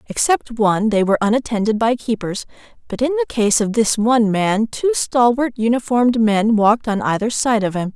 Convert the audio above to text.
Except one, they were unattended by keepers, but in the case of this one man, 2 stalwart uniformed men walked on either side of him.